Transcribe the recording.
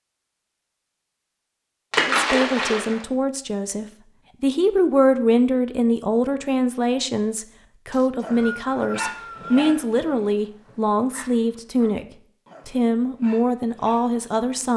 His favoritism towards Joseph. The Hebrew word rendered in the older translations, coat of many colors, means literally long-sleeved tunic. Tim, more than all his other sons,